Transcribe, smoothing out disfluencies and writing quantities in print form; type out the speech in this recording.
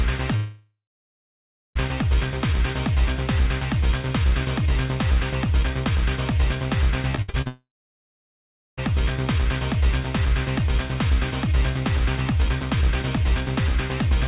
(no speech)